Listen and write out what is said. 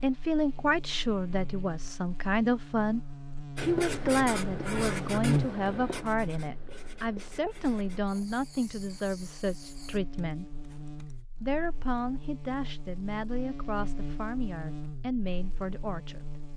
and feeling quite sure that it was some kind of fun, he was glad that he was going to have a part in it. "I've certainly done nothing to deserve such treatment." Thereupon he dashed it madly across the farmyard and made for the orchard.